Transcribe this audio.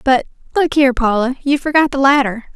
But look here, Paula, you forgot the ladder.